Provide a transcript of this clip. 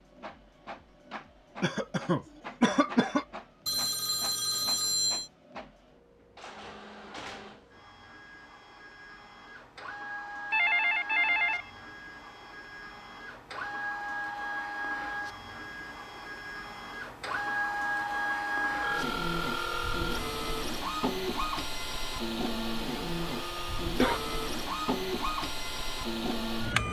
(no speech)